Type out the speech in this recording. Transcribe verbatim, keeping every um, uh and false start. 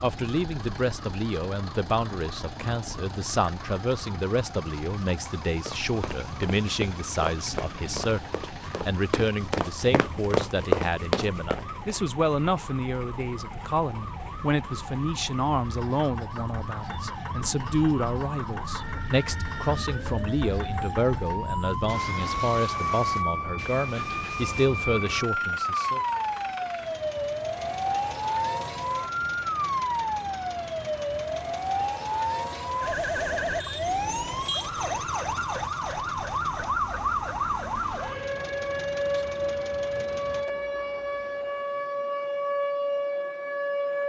After leaving the breast of Leo and the boundaries of Cancer, the Sun traversing the rest of Leo makes the days shorter, diminishing the size of his circuit, and returning to the same course that he had in Gemini. This was well enough in the early days of the colony, when it was Phoenician arms alone that won our battles and subdued our rivals. Next, crossing from Leo into Virgo and advancing as far as the bosom of her garment, he still further shortens his circuit.